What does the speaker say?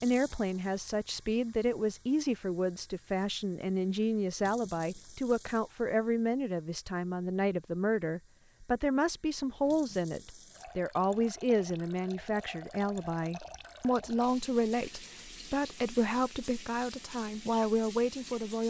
An airplane has such speed that it was easy for Woods to fashion an ingenious alibi to account for every minute of his time on the night of the murder, but there must be some holes in it. There always is in a manufactured alibi. Somewhat long to relate, but it will help to beguile the time while we are waiting for the Royal